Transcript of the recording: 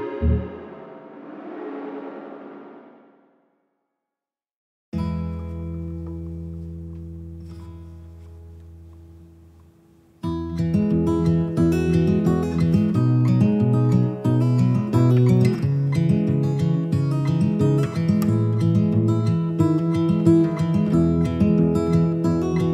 (no speech)